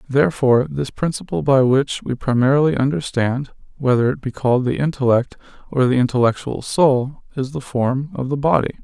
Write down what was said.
Therefore, this principle by which we primarily understand, whether it be called the intellect or the intellectual soul, is the form of the body.